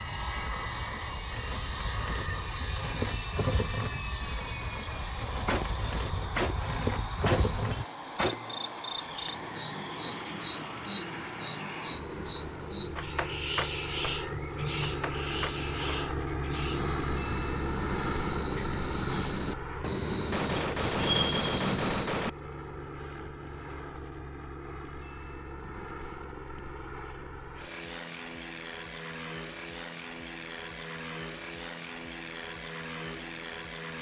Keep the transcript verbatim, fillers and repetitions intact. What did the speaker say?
(no speech)